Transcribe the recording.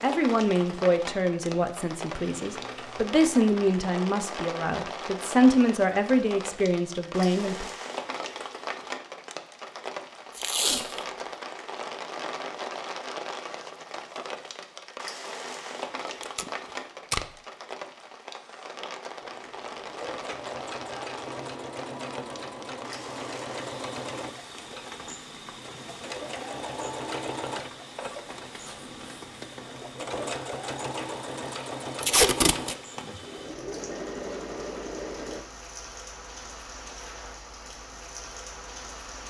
Everyone may employ terms in what sense he pleases, but this in the meantime must be allowed, that sentiments are everyday experienced of blame and